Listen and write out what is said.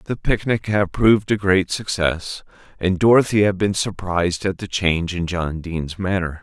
The picnic had proved a great success, and Dorothy had been surprised at the change in John Dean's manner.